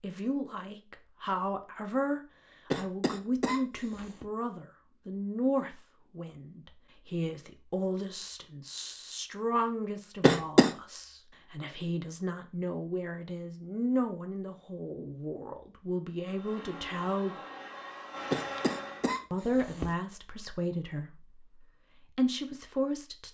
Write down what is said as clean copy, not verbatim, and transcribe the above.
If you like, however, I will go with you to my brother, the North Wind. He is the oldest and strongest of all of us, and if he does not know where it is, no one in the whole world will be able to tell." Mother at last persuaded her, and she was forced to